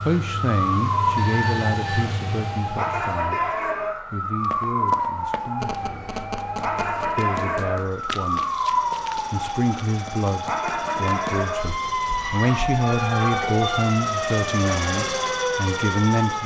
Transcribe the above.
So saying, she gave the lad a piece of broken textile with these words inscribed: "Kill the bearer at once, and sprinkle his blood like water." And when she heard how he had brought home the 39 and given them to